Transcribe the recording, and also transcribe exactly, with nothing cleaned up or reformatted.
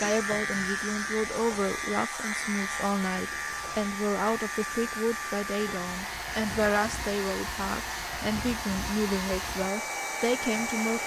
Firebolt and Weakling rode over, rough and smooth all night, and were out of the thick wood by day dawn. And whereas they rode hard, and Weakling knew the lakes well, they came to more